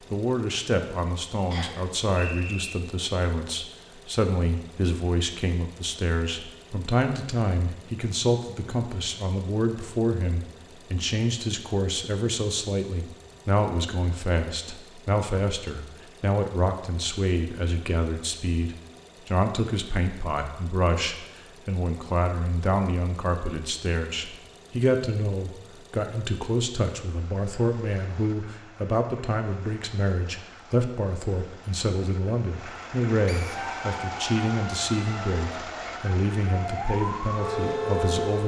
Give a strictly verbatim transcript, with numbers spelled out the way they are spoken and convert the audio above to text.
The warder's step on the stones outside reduced them to silence. Suddenly, his voice came up the stairs. From time to time, he consulted the compass on the board before him and changed his course ever so slightly. Now it was going fast, now faster. Now it rocked and swayed as it gathered speed. John took his paint pot and brush and went clattering down the uncarpeted stairs. He got to know, got into close touch with a Barthorpe man who, about the time of Brake's marriage, left Barthorpe and settled in London. And Ray, after cheating and deceiving Brake, and leaving him to pay the penalty of his over